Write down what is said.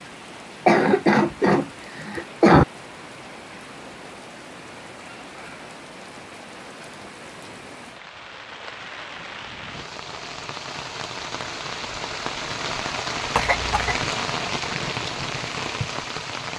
(no speech)